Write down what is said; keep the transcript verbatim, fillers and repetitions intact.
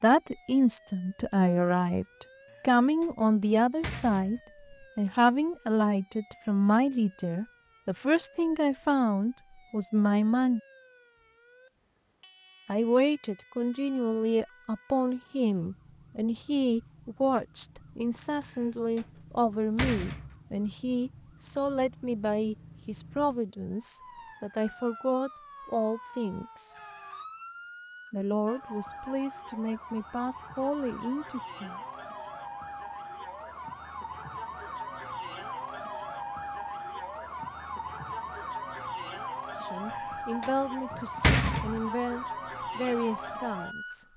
that instant I arrived, coming on the other side, and having alighted from my litter, the first thing I found was my man. I waited continually upon him, and he watched incessantly over me, and he so led me by his providence that I forgot all things. The Lord was pleased to make me pass wholly into him. Impelled me to seek and invent various kinds